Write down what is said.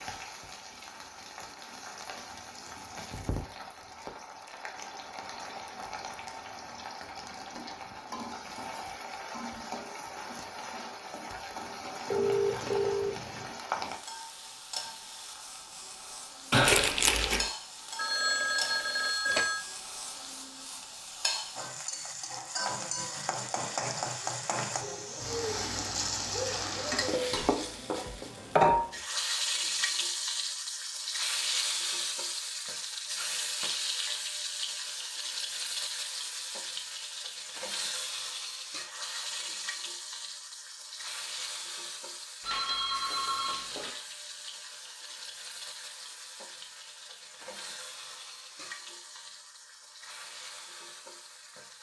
(no speech)